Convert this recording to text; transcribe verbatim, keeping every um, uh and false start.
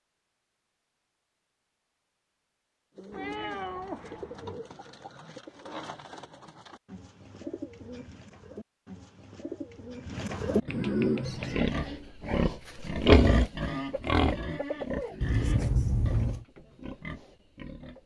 (no speech)